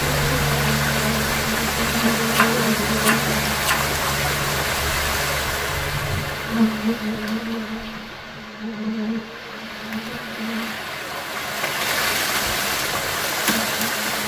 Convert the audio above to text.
(no speech)